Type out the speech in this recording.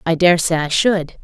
I dare say I should.